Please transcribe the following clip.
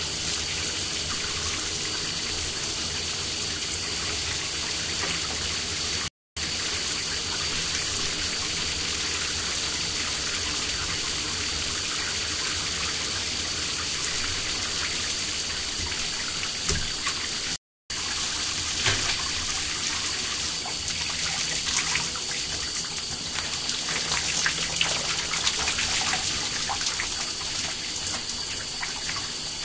(no speech)